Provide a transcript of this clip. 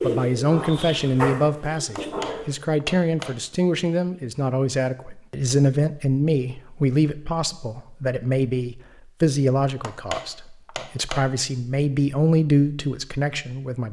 but by his own confession in the above passage. His criterion for distinguishing them is not always adequate. It is an event in me. We leave it possible that it may be physiological caused. Its privacy may be only due to its connection with my